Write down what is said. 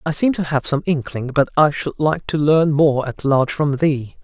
I seem to have some inkling, but I should like to learn more at large from thee.